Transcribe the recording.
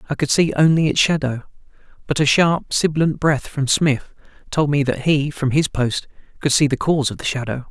I could see only its shadow, but a sharp, sibilant breath from Smith told me that he, from his post, could see the cause of the shadow.